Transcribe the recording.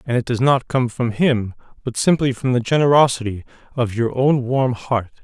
and it does not come from him, but simply from the generosity of your own warm heart.